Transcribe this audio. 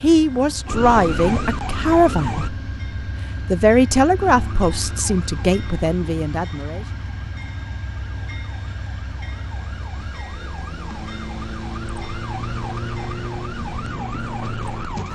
He was driving a caravan. The very telegraph posts seemed to gape with envy and admiration.